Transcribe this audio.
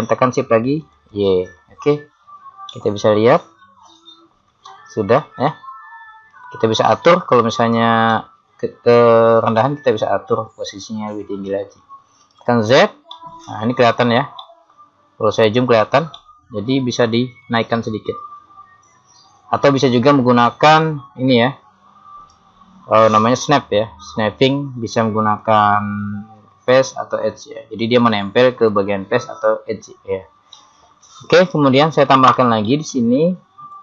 tekan shift lagi Y. Oke, kita bisa lihat sudah ya. Kita bisa atur kalau misalnya kerendahan, kita bisa atur posisinya lebih tinggi lagi. Tekan Z. Nah, ini kelihatan ya. Kalau saya zoom kelihatan. Jadi bisa dinaikkan sedikit. Atau bisa juga menggunakan ini ya. Namanya snap ya. Snapping bisa menggunakan face atau edge ya. Jadi dia menempel ke bagian face atau edge ya. Oke, kemudian saya tambahkan lagi di sini